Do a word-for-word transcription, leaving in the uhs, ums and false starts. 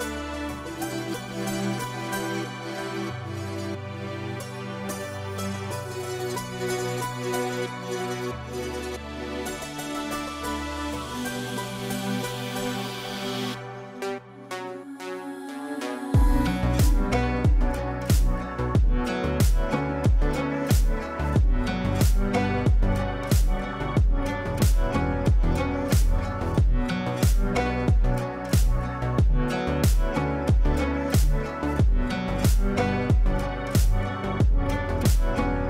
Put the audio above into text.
(no speech)